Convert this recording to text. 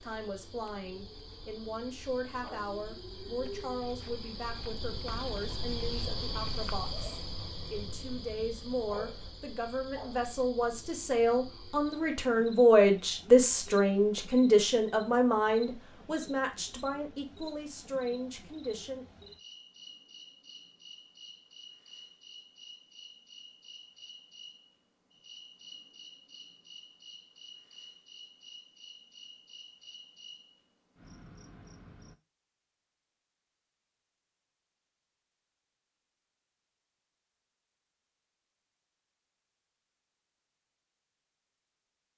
Time was flying. In one short half hour, Lord Charles would be back with her flowers and news of the opera box. In 2 days more, the government vessel was to sail on the return voyage. This strange condition of my mind was matched by an equally strange condition